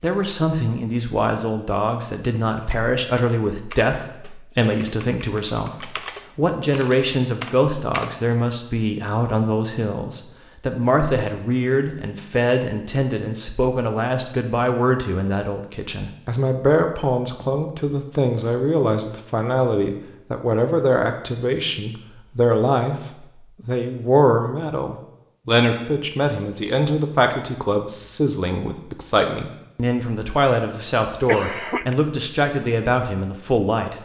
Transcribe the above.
There was something in these wise old dogs that did not perish utterly with death, Emma used to think to herself. What generations of ghost dogs there must be out on those hills, that Martha had reared and fed and tended and spoken a last good-bye word to in that old kitchen. As my bare palms clung to the things, I realized with finality that whatever their activation, their life, they were metal. Leonard Fitch met him as he entered the faculty club, sizzling with excitement. In from the twilight of the south door and looked distractedly about him in the full light.